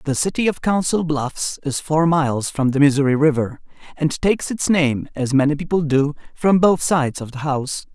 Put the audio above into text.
The city of Council Bluffs is 4 miles from the Missouri River and takes its name, as many people do, from both sides of the house.